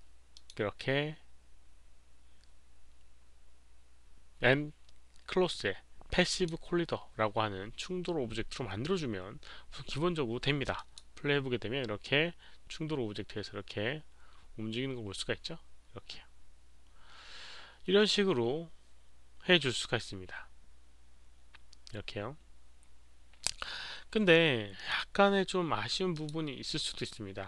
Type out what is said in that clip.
그렇게 and 클로스에 패시브 콜리더라고 하는 충돌 오브젝트로 만들어주면 기본적으로 됩니다. 플레이해보게 되면 이렇게 충돌 오브젝트에서 이렇게 움직이는 걸 볼 수가 있죠. 이렇게요. 이런 식으로 해줄 수가 있습니다. 이렇게요. 근데 약간의 좀 아쉬운 부분이 있을 수도 있습니다.